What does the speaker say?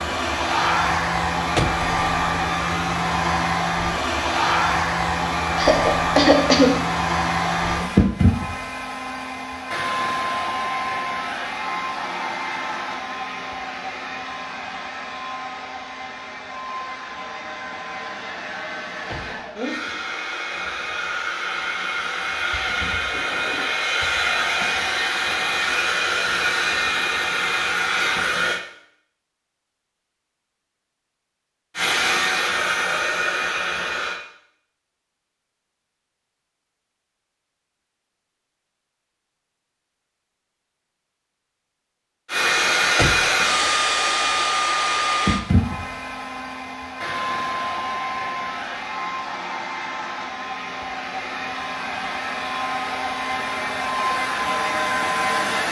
(no speech)